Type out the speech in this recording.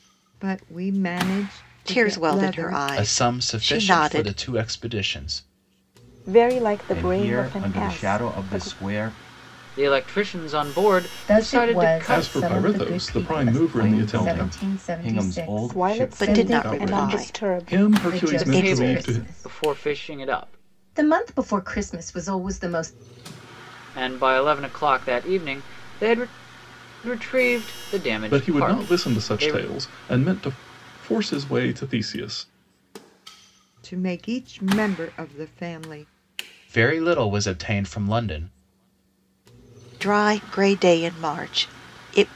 But we managed. Tears welled in her eyes. A sum sufficient for the 2 expeditions. Very like the brain of an ass. Under the shadow of this square, the electricians on board decided to cut. As for Pirithos, the prime mover in the Italian, Hingham's old ship, but did not reply. Him Hercules meant to leave to before fishing it up. The month before Christmas was always the most. And by 11 o'clock that evening, they had retrieved the damaged part. But he would not listen to such tales, and meant to force his way to Theseus. To make each member of the family. Very little was obtained from London. Dry, gray day in March.